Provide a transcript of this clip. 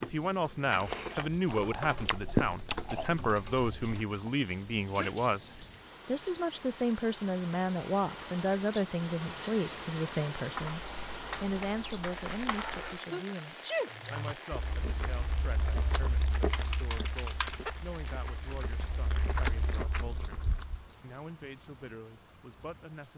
If he went off now, heaven knew what would happen to the town, the temper of those whom he was leaving being what it was. Just as much the same person as a man that walks and does other things in his sleep is the same person, and is answerable for any mischief he should do in it. I myself, at the Dale's threat, had determined to take the store of gold, knowing that with warrior stunts carried throughout vultures. Now invade so bitterly was but a necessary